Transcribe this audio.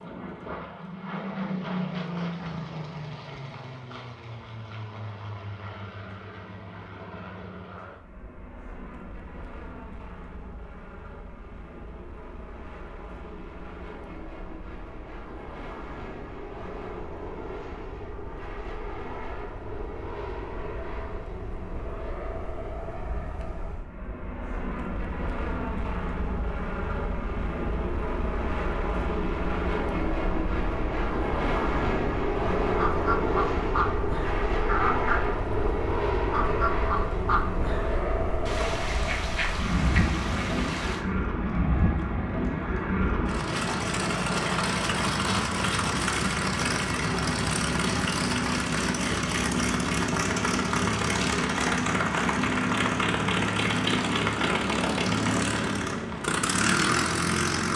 (no speech)